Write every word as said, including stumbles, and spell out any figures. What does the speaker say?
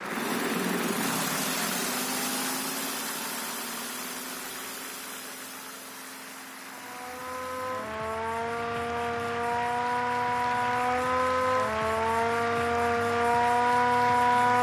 (no speech)